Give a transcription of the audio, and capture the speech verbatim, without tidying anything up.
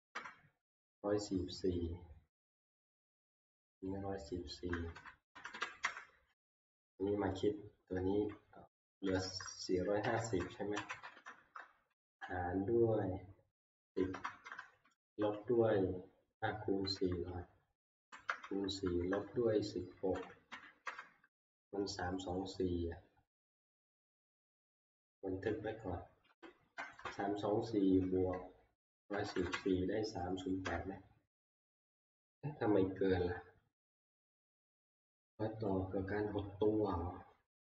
ร้อยสี่สิบสี่นี่ร้อยสี่สิบสี่นี่มาคิดตัวนี้เหลือสี่ร้อยห้าสิบใช่ไหมหารด้วยสิบลบด้วยห้าคูณสี่ก่อนคูณสี่ลบด้วยสิบหกมันสามสองสี่อ่ะบันทึกไว้ก่อนสามสองสี่บวกร้อยสี่สิบสี่ได้สามศูนย์แปดไหมทำไมเกินล่ะว่าต่อกับการหดตัว